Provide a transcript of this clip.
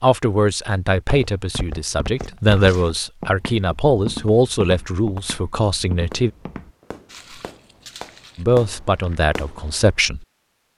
Afterwards, Antipater pursued this subject. Then there was Archinapolus, who also left rules for casting nativity birth, but on that of conception.